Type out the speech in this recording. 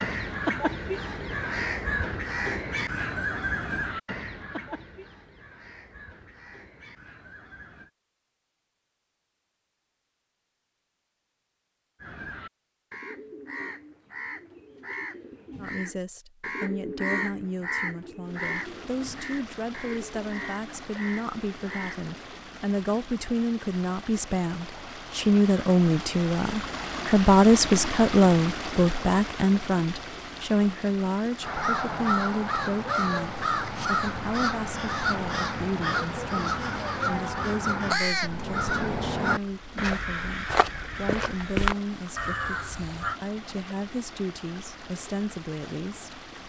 Not resist, and yet dared not yield too much longer. Those two dreadfully stubborn facts could not be forgotten, and the gulf between them could not be spanned. She knew that only too well. Her bodice was cut low, both back and front, showing her large, perfectly molded throat and neck, like an alabaster color of beauty and strength, and disclosing her bosom just to its shadowy kneeclothing, white and billowing as drifted snow. To have his duties, ostensibly at least,